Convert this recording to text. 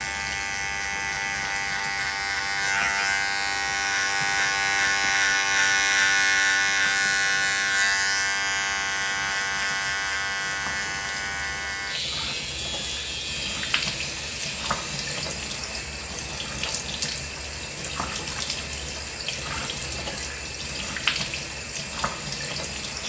(no speech)